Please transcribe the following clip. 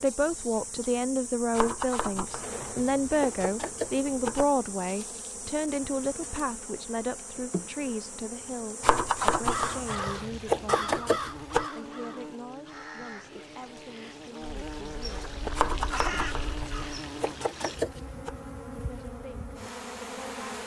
They both walked to the end of the row of buildings, and then Burgo, leaving the broad way, turned into a little path which led up through the trees to the hill. A great change was needed for his life, and he had acknowledged once that everything must be made to hear.